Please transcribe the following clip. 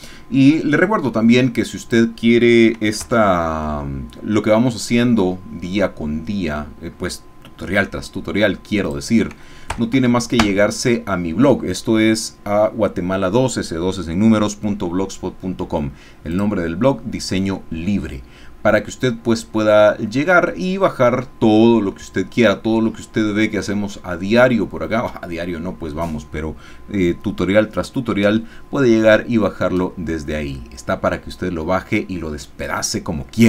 Y le recuerdo también que si usted quiere lo que vamos haciendo día con día, pues tutorial tras tutorial quiero decir, no tiene más que llegarse a mi blog. Esto es a Guatemala2, S2 es en números.blogspot.com. El nombre del blog, Diseño Libre, para que usted pues pueda llegar y bajar todo lo que usted quiera, todo lo que usted ve que hacemos a diario por acá. A diario no, pues vamos, pero tutorial tras tutorial puede llegar y bajarlo desde ahí. Está para que usted lo baje y lo despedace como quiera.